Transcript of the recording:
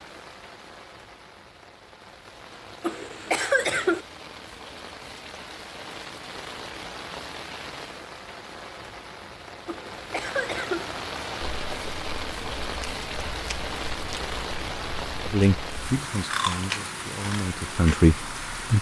Link frequent strangers to our native country and